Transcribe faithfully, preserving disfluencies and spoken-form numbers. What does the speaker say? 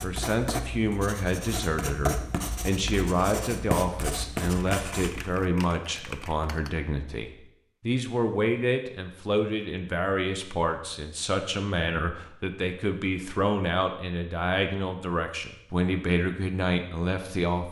Her sense of humor had deserted her, and she arrived at the office and left it very much upon her dignity. These were weighted and floated in various parts in such a manner that they could be thrown out in a diagonal direction. When he bade her good night and left the office,